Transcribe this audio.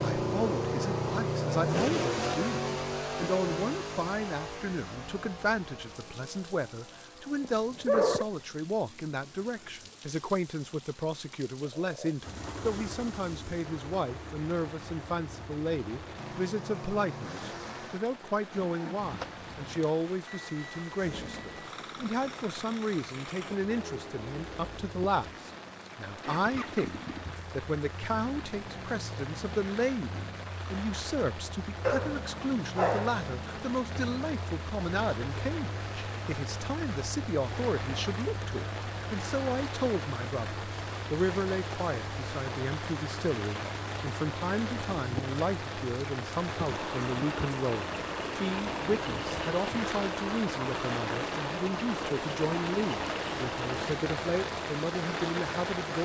I followed his advice, as I always do, and on one fine afternoon took advantage of the pleasant weather to indulge in a solitary walk in that direction. His acquaintance with the prosecutor was less intimate, though he sometimes paid his wife, a nervous and fanciful lady, visits of politeness, without quite knowing why, and she always received him graciously, and had for some reason taken an interest in him up to the last. Now I think that when the cow takes precedence of the lady, and usurps to the utter exclusion of the latter the most delightful promenade in Cambridge, it is time the city authorities should look to it, and so I told my brother. The river lay quiet beside the empty distillery, and from time to time a light appeared in some house on the Lucan road. She, witless, had often tried to reason with her mother, and had induced her to join Lee. But her said that of late her mother had been in the habit of